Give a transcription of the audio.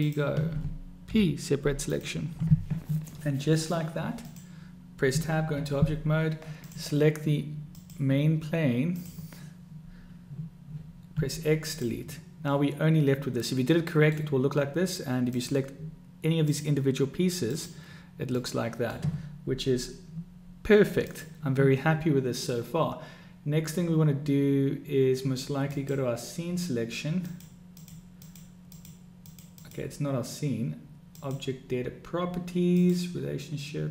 Here you go. P, separate selection. And just like that, press tab, go into object mode, select the main plane, press X, delete. Now we're only left with this. If you did it correct, it will look like this, and if you select any of these individual pieces, it looks like that, which is perfect. I'm very happy with this so far. Next thing we want to do is most likely go to our scene selection. Okay, it's not our scene. Object data properties, relationship.